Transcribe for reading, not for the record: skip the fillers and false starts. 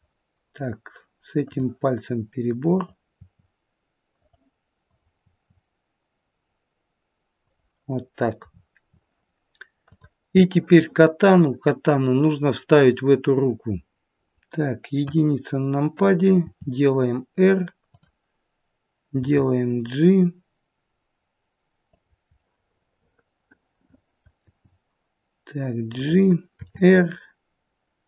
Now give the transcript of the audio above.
Так, с этим пальцем перебор. Вот так. И теперь катану нужно вставить в эту руку. Так, единица на нампаде. Делаем R. Делаем G. Так, G, R.